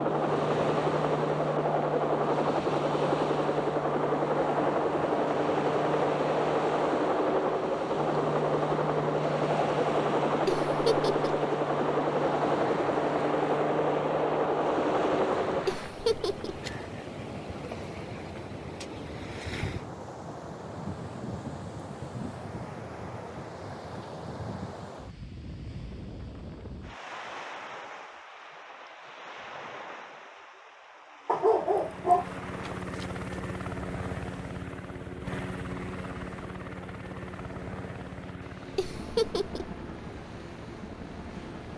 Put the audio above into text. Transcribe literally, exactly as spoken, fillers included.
(no speech)